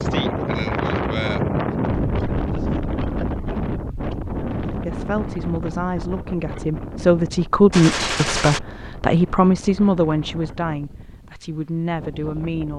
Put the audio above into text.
steep and Gus felt his mother's eyes looking at him, so that he couldn't whisper that he promised his mother when she was dying that he would never do a mean or